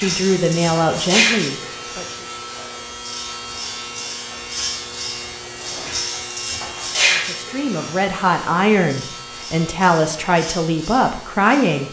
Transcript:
He drew the nail out gently. A stream of red-hot iron, and Talus tried to leap up, crying,